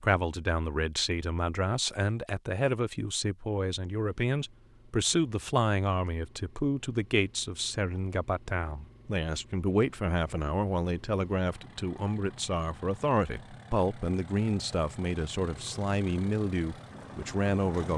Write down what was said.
travelled down the Red Sea to Madras, and, at the head of a few sepoys and Europeans, pursued the flying army of Tipu to the gates of Seringapatam. They asked him to wait for half an hour while they telegraphed to Amritsar for authority. Pulp and the green stuff made a sort of slimy mildew, which ran over